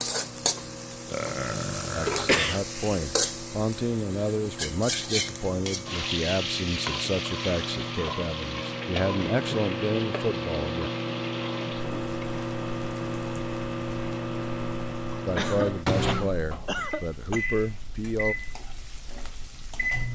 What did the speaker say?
Hut Point. Fontaine and others were much disappointed with the absence of such effects at Cape Evans. We had an excellent game of football, by far the best player, but Hooper, P.O.